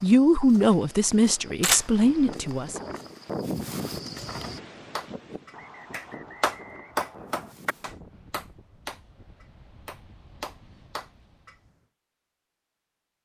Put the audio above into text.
You who know of this mystery, explain it to us.